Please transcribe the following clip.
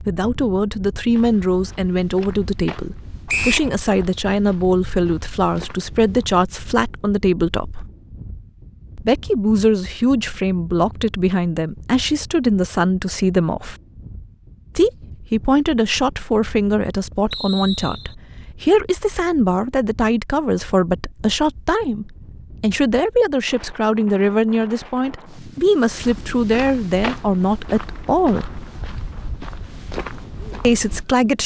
Without a word, the three men rose and went over to the table, pushing aside the china bowl filled with flowers to spread the charts flat on the tabletop. Becky Boozer's huge frame blocked it behind them as she stood in the sun to see them off. "See?" He pointed a short forefinger at a spot on one chart. "Here is the sandbar that the tide covers for but a short time. And should there be other ships crowding the river near this point, we must slip through there then or not at all. In case it's Claggett